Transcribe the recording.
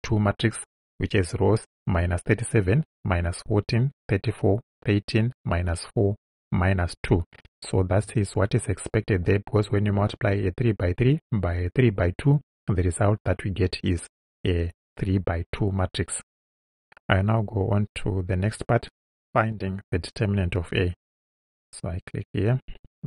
2 matrix, which has rows minus 37, minus 14, 34, 13, minus 4, minus 2. So that is what is expected there, because when you multiply a 3 by 3 by a 3 by 2, the result that we get is a 3 by 2 matrix. I now go on to the next part, finding the determinant of A. So I click here,